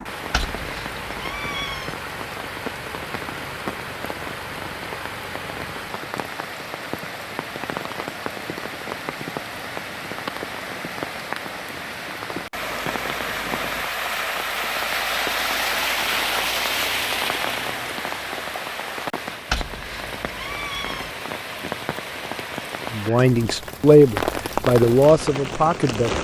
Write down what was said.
Winding label by the loss of a pocketbook.